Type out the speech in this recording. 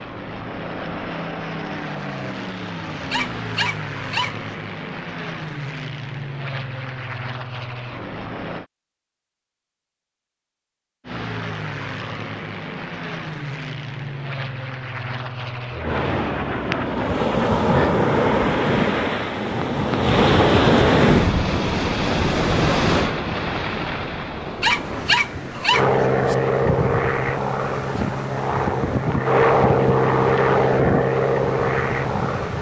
(no speech)